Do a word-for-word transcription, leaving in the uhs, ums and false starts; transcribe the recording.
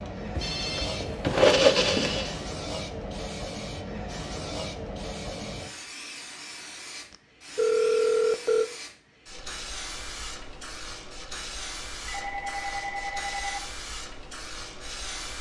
(no speech)